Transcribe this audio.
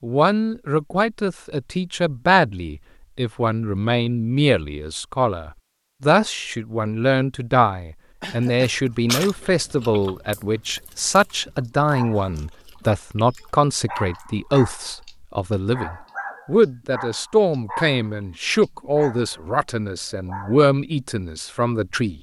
One requiteth a teacher badly, if one remain merely a scholar. Thus should one learn to die, and there should be no festival at which such a dying one doth not consecrate the oaths of the living. Would that a storm came and shook all this rottenness and worm-eatenness from the tree.